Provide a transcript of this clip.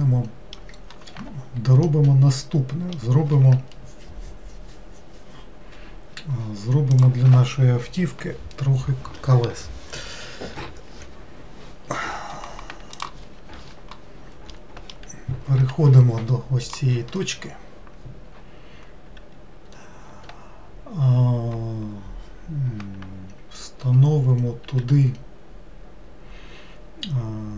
доробимо наступне. Зробимо для нашої автівки трохи колес. Переходимо до ось цієї точки. Встановимо туди